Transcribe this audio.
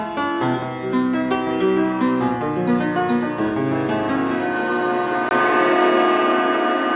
(no speech)